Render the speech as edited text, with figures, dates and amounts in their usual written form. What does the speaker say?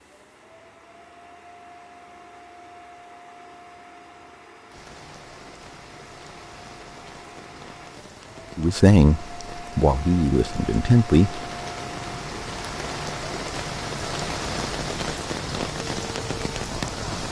He was saying, while he listened intently,